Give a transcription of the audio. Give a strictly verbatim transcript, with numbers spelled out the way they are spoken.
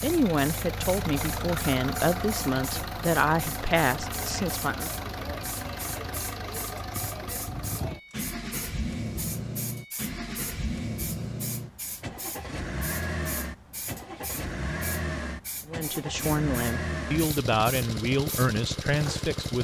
anyone had told me beforehand of this month that I had passed since my... to the Schwarnland. Wheeled about in real earnest, transfixed with